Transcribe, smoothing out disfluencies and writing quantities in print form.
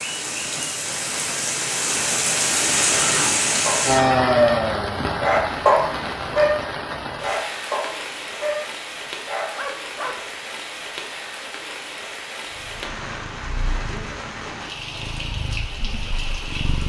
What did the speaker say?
(no speech)